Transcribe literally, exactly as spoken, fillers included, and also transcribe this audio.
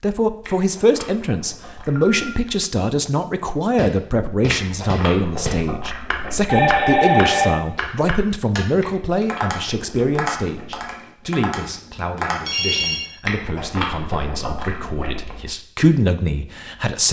Therefore, for his first entrance, the motion picture star does not require the preparations that are made on the stage. Second, the English style, ripened from the miracle play and the Shakespearean stage. To leave this cloud-landed tradition and approach the confines of recorded history, Kuden Agni had